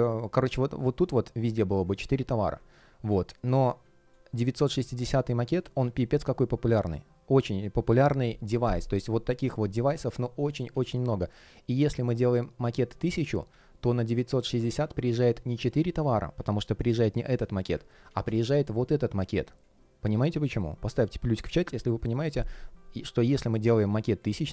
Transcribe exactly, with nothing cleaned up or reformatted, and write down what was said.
Короче, вот, вот тут вот везде было бы четыре товара. Вот. Но девятьсот шестидесятый макет, он пипец какой популярный. Очень популярный девайс. То есть вот таких вот девайсов, ну, очень-очень много. И если мы делаем макет тысячу, то на девятьсот шестьдесят приезжает не четыре товара, потому что приезжает не этот макет, а приезжает вот этот макет. Понимаете почему? Поставьте плюсик в чате, если вы понимаете, что если мы делаем макет тысяча,